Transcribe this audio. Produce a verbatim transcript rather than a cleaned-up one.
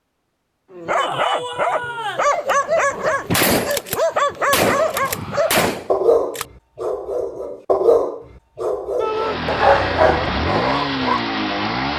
(no speech)